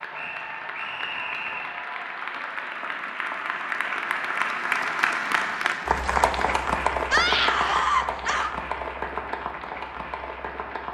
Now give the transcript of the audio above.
(no speech)